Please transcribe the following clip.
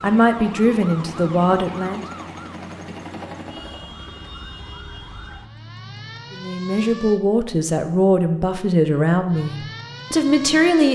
I might be driven into the wild Atlantic, in the immeasurable waters that roared and buffeted around me. To materially